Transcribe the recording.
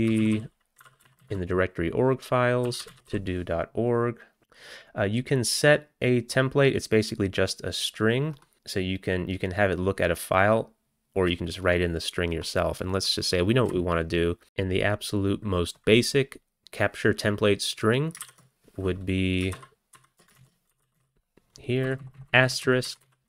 in the directory org files, todo.org. You can set a template. It's basically just a string. So you can have it look at a file, or you can just write in the string yourself. And let's just say we know what we want to do. In the absolute most basic capture template string would be here, asterisk,